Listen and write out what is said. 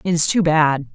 is too bad.